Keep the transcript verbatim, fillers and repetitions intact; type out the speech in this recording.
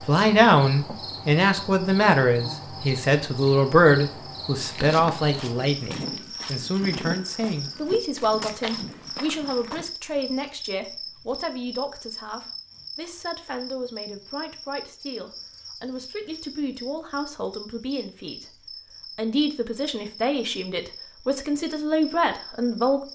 "Fly down and ask what the matter is," he said to the little bird, who sped off like lightning, and soon returned saying, "The wheat is well gotten. We shall have a brisk trade next year, whatever you doctors have." This said fender was made of bright, bright steel, and was strictly taboo to all household and plebeian feet. Indeed, the position, if they assumed it, was considered low-bred and vulgar.